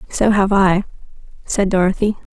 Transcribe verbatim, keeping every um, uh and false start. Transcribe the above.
"So have I," said Dorothy.